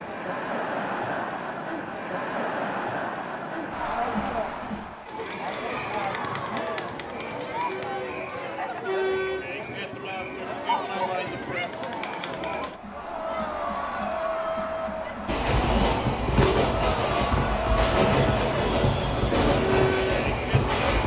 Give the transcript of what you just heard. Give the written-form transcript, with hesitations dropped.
(no speech)